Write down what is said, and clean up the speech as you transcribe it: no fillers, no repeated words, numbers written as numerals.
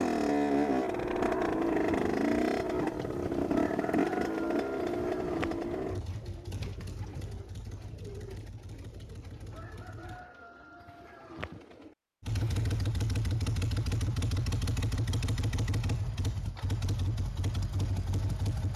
(no speech)